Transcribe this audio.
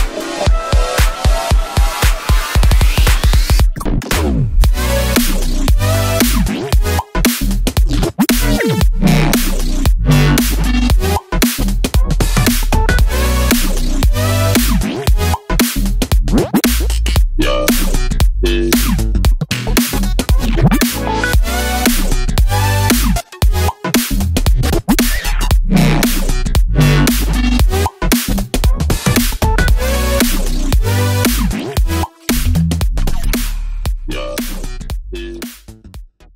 (no speech)